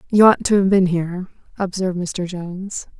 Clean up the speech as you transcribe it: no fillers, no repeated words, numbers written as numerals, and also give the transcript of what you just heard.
"You ought to have been here," observed Mr. Jones.